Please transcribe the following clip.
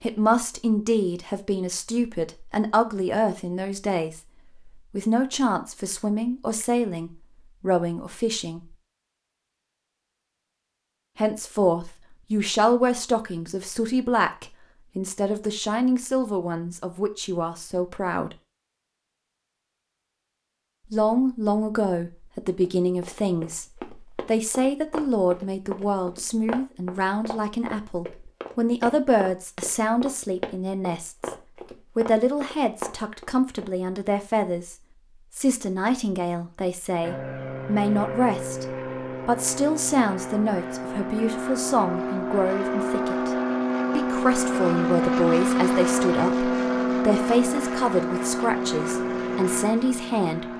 It must indeed have been a stupid and ugly earth in those days, with no chance for swimming or sailing, rowing or fishing. Henceforth you shall wear stockings of sooty black instead of the shining silver ones of which you are so proud. Long, long ago, at the beginning of things, they say that the Lord made the world smooth and round like an apple, when the other birds are sound asleep in their nests, with their little heads tucked comfortably under their feathers. Sister Nightingale, they say, may not rest, but still sounds the notes of her beautiful song in grove and thicket. Be crestfallen were the boys as they stood up, their faces covered with scratches, and Sandy's hand